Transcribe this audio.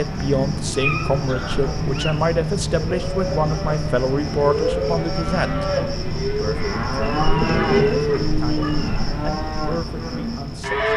beyond the same comradeship which I might have established with one of my fellow reporters upon the Gazette. Perfectly unsafe.